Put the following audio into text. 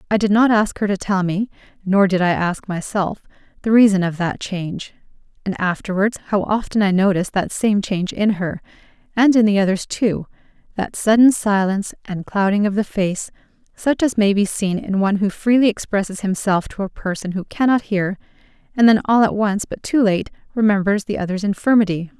I did not ask her to tell me, nor did I ask myself, the reason of that change. And afterwards, how often I noticed that same change in her, and in the others too, that sudden silence and clouding of the face, such as may be seen in one who freely expresses himself to a person who cannot hear, and then all at once, but too late, remembers the other's infirmity.